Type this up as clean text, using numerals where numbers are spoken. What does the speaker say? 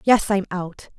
Yes, I'm out.